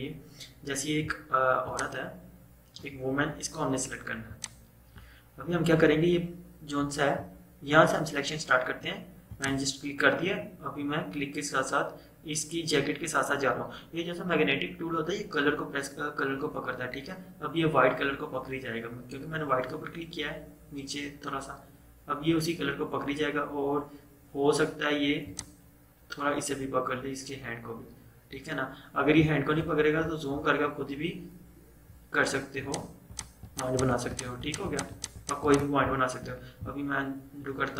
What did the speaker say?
जैसे एक औरत है, एक वुमेन, इसको हमने सिलेक्ट करना है। अभी हम क्या करेंगे, ये जोन सा है, यहाँ से हम सिलेक्शन स्टार्ट करते हैं। मैंने जस्ट क्लिक कर दिया। अभी मैं क्लिक के साथ साथ इसकी जैकेट के साथ साथ जा रहा हूँ। ये जैसा मैग्नेटिक टूल होता है, ये कलर को कलर को पकड़ता है, ठीक है। अब ये व्हाइट कलर को पकड़ी जाएगा, क्योंकि मैंने व्हाइट के ऊपर क्लिक किया है नीचे थोड़ा सा। अब ये उसी कलर को पकड़ी जाएगा, और हो सकता है ये थोड़ा इसे भी पकड़ ले, इसके हैंड को भी, ठीक है ना। अगर ये हैंड को नहीं पकड़ेगा तो जूम करके आप खुद भी कर सकते हो, पॉइंट बना सकते हो, ठीक हो गया। आप कोई भी पॉइंट बना सकते हो। अभी मैं डू करता